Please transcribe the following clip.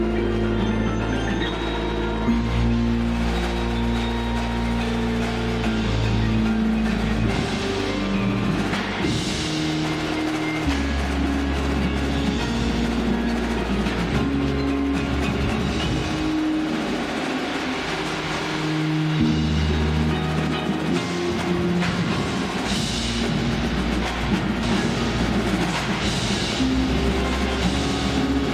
(no speech)